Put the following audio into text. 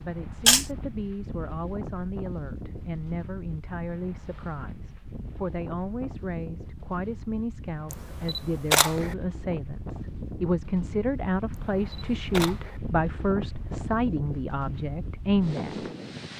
But it seemed that the bees were always on the alert and never entirely surprised, for they always raised quite as many scalps as did their bold assailants. It was considered out of place to shoot by first sighting the object aimed at.